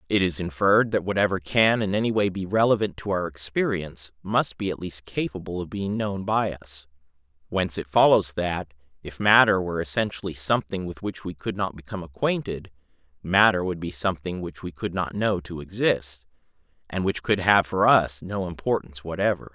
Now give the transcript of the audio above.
It is inferred that whatever can in any way be relevant to our experience must be at least capable of being known by us. Whence it follows that, if matter were essentially something with which we could not become acquainted, matter would be something which we could not know to exist, and which could have for us no importance whatever.